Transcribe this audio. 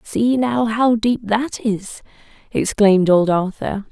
"See now how deep that is," exclaimed old Arthur.